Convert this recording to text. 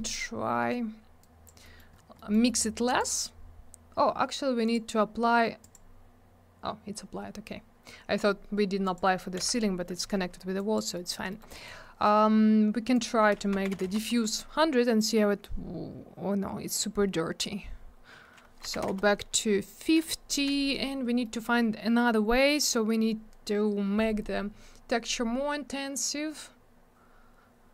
try mix it less. Oh, actually we need to apply. Oh, it's applied, okay. I thought we didn't apply for the ceiling, but it's connected with the wall, so it's fine. We can try to make the diffuse 100 and see how it... Oh no, it's super dirty. So back to 50, and we need to find another way, so we need to make the texture more intensive.